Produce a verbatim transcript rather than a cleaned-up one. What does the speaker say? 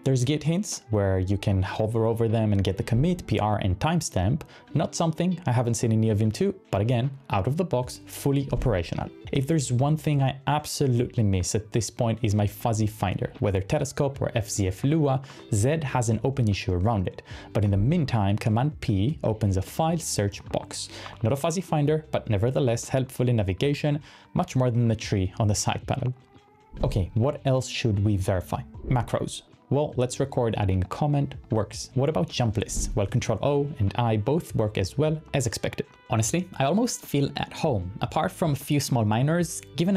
There's git hints, where you can hover over them and get the commit, P R, and timestamp. Not something I haven't seen in NeoVim two, but again, out of the box, fully operational. If there's one thing I absolutely miss at this point is my fuzzy finder. Whether Terrascope or F Z F Lua, Zed has an open issue around it. But in the meantime, Command P opens a file search box. Not a fuzzy finder, but nevertheless helpful in navigation, much more than the tree on the side panel. Okay, what else should we verify? Macros. Well, let's record adding comment works. What about jump lists? Well, Control O and I both work as well as expected. Honestly, I almost feel at home. Apart from a few small minors, given